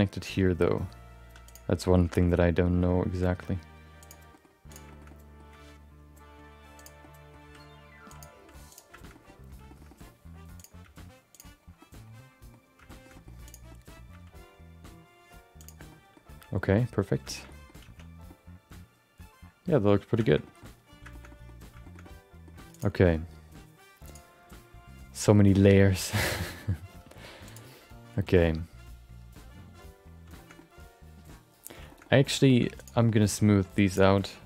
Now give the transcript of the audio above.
connected here though. That's one thing that I don't know exactly. Okay, perfect. Yeah, that looks pretty good. Okay. So many layers. Okay. I'm gonna smooth these out